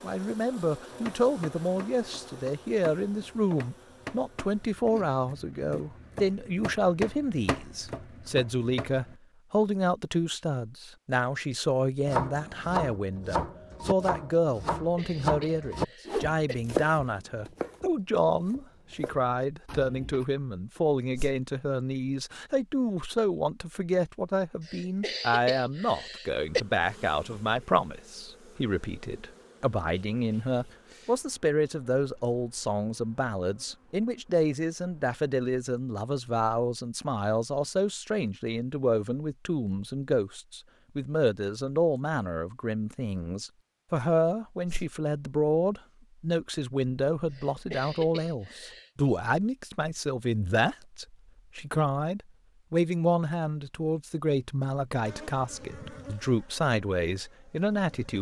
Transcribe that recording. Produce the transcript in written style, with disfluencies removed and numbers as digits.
I remember you told me them all yesterday, here in this room, not 24 hours ago. Then you shall give him these, said Zuleika, holding out the 2 studs. Now she saw again that higher window, saw that girl flaunting her earrings, jibing down at her. "Oh, John," she cried, turning to him and falling again to her knees, "I do so want to forget what I have been." "I am not going to back out of my promise," he repeated. Abiding in her was the spirit of those old songs and ballads, in which daisies and daffodillies and lovers' vows and smiles are so strangely interwoven with tombs and ghosts, with murders and all manner of grim things. For her, when she fled the Broad, Noakes's window had blotted out all else. "Do I mix myself in that?" she cried, waving one hand towards the great malachite casket, drooped sideways in an attitude